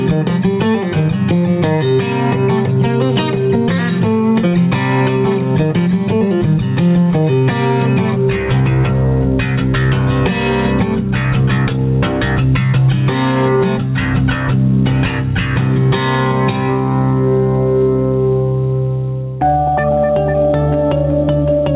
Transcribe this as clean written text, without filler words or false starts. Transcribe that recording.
(no speech)